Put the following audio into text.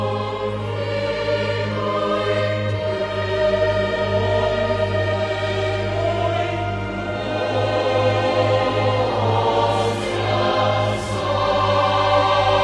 (no speech)